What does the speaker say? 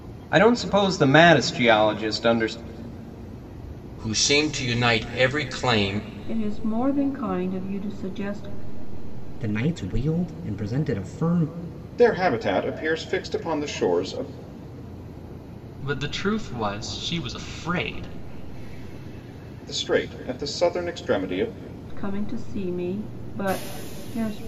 I don't suppose the maddest geologist who seemed to unite every claim. It is more than kind of you to suggest. The knights wheeled and presented a firm. Their habitat appears fixed upon the shores of. But the truth was, she was afraid. The strait at the southern extremity of. Coming to see me, but there's